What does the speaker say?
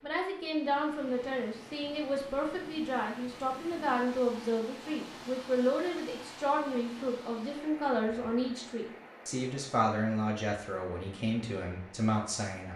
But as he came down from the terrace, seeing it was perfectly dry, he stopped in the garden to observe the trees, which were loaded with extraordinary fruit of different colors on each tree. He received his father-in-law Jethro when he came to him to Mount Sinai.